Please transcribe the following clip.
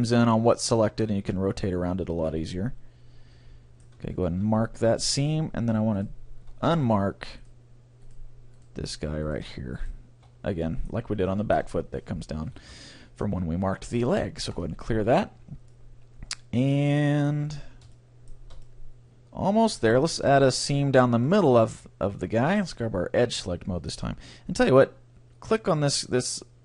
in on what's selected, and you can rotate around it a lot easier. Okay, go ahead and mark that seam, and then I want to unmark this guy right here. Again, like we did on the back foot that comes down from when we marked the leg. So go ahead and clear that. And almost there. Let's add a seam down the middle of the guy. Let's grab our edge select mode this time. And tell you what, click on this